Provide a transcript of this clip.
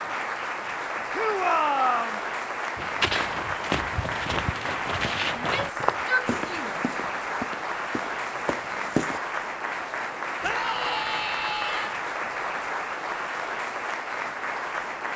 (no speech)